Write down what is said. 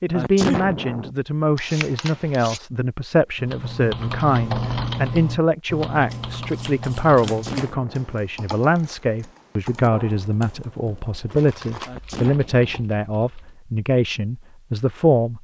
It has been imagined that emotion is nothing else than a perception of a certain kind, an intellectual act strictly comparable to the contemplation of a landscape, was regarded as the matter of all possibility, the limitation thereof, negation, as the form